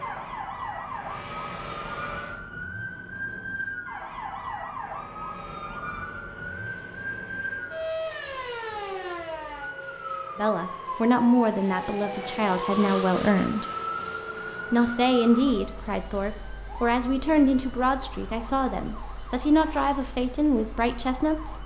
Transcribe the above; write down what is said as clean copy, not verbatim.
Bella were not more than that beloved child had now well earned. "Not they, indeed," cried Thorpe, "for as we turned into Broad Street I saw them. Does he not drive a phaeton with bright chestnuts?